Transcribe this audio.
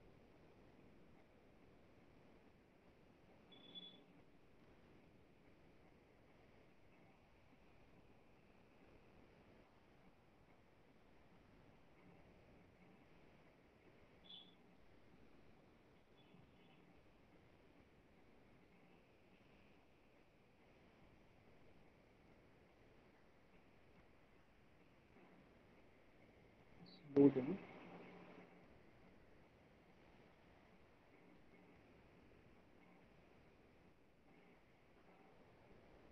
Smoothing.